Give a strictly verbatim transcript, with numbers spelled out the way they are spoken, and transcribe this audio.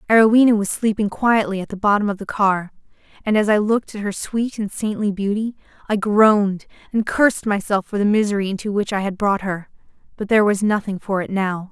Arowena was sleeping quietly at the bottom of the car, and as I looked at her sweet and saintly beauty, I groaned and cursed myself for the misery into which I had brought her. But there was nothing for it now.